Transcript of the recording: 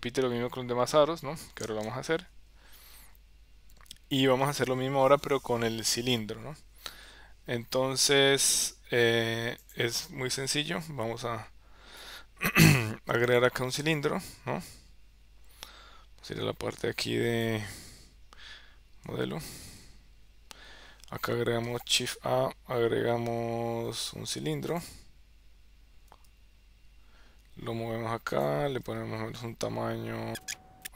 Repite lo mismo con los demás aros, ¿no? Que ahora lo vamos a hacer. Y vamos a hacer lo mismo ahora, pero con el cilindro, ¿no? Entonces, es muy sencillo. Vamos a agregar acá un cilindro, ¿no? Vamos a ir a la parte de aquí de modelo. Acá agregamos Shift A, agregamos un cilindro. Lo movemos acá, le ponemos un tamaño